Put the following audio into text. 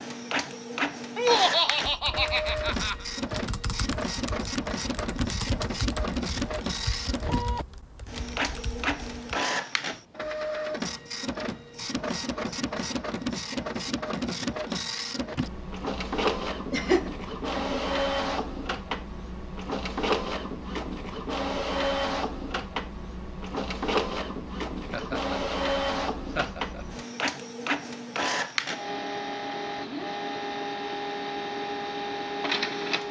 (no speech)